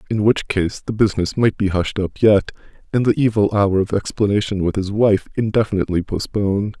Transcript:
in which case the business might be hushed up yet, and the evil hour of explanation with his wife indefinitely postponed.